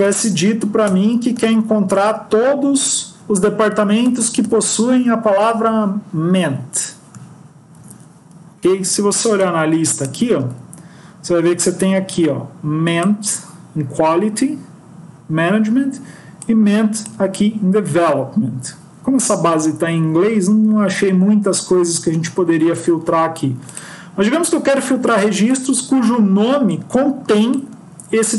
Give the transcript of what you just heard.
tivesse dito para mim que quer encontrar todos os departamentos que possuem a palavra ment. E se você olhar na lista aqui, ó, você vai ver que você tem aqui, ó, ment em Quality Management e ment aqui em Development. Como essa base está em inglês, não achei muitas coisas que a gente poderia filtrar aqui. Mas digamos que eu quero filtrar registros cujo nome contém esse